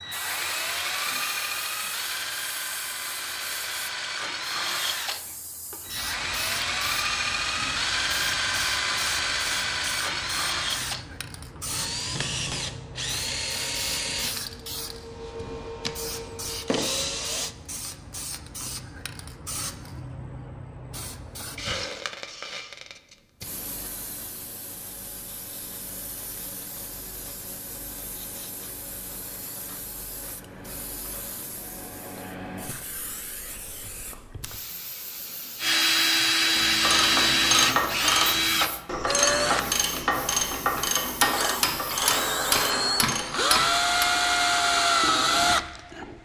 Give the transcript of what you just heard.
(no speech)